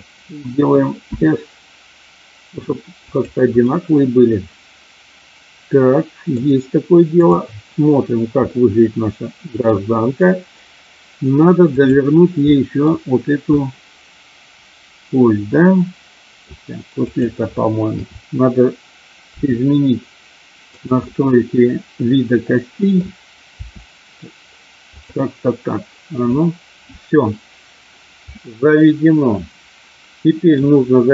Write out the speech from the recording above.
Сделаем тест, чтобы как-то одинаковые были. Так, есть такое дело. Смотрим, как выглядит наша гражданка. Надо довернуть ей еще вот эту ось, да? Так, вот это, по-моему. Надо изменить настройки вида костей. Как-то так. Ну, все. Заведено. Теперь нужно